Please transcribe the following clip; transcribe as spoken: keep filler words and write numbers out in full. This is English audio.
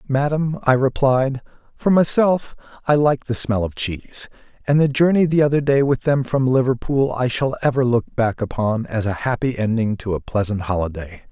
"Madam," I replied, "for myself, I like the smell of cheese, and the journey the other day with them from Liverpool I shall ever look back upon as a happy ending to a pleasant holiday."